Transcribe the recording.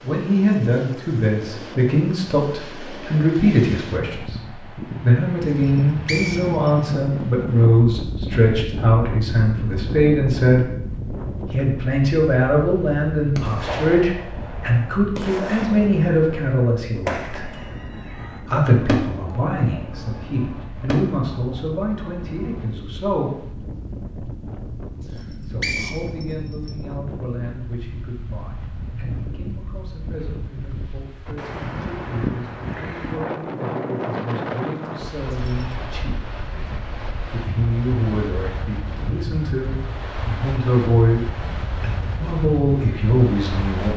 When he had dug 2 beds, the king stopped and repeated his questions. The hermit again gave no answer, but rose, stretched out his hand for the spade, and said he had plenty of arable land and pasturage, and could kill as many head of cattle as he liked. "Other people are buying," said he, "and we must also buy 20 acres or so." So Paul began looking out for land which he could buy, and he came across a peasant who had bought 32 acres and brought him back because he was willing to sell again cheap. If he knew who were the right people to listen to and whom to avoid, and above all, if he always knew what